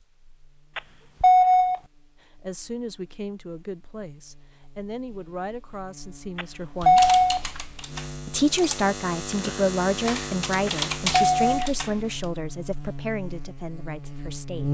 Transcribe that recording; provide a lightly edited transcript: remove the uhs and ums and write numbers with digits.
as soon as we came to a good place, and then he would ride across and see Mr. White. The teacher's dark eyes seemed to grow larger and brighter, and she strained her slender shoulders as if preparing to defend the rights of her state.